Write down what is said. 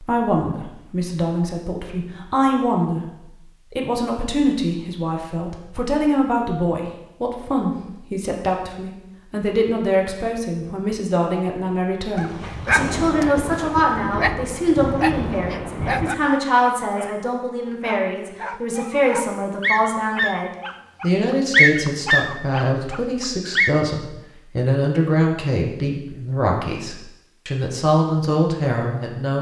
I wonder, Mr. Darling said thoughtfully. I wonder. It was an opportunity, his wife felt, for telling him about the boy. What fun, he said doubtfully, and they did not dare expose him when Mrs. Darling had now returned. The children know such a lot now, they soon don't believe in fairies. Every time a child says, I don't believe in fairies, there is a fairy somewhere that falls down dead. The United States had stockpiled 26 dozen in an underground cave deep in the Rockies, that Solomon's old harem had known